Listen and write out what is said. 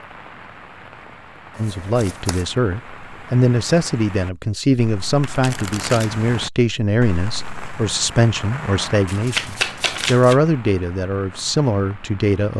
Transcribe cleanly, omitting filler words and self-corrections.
of life to this earth, and the necessity then of conceiving of some factor besides mere stationariness, or suspension, or stagnation. There are other data that are similar to data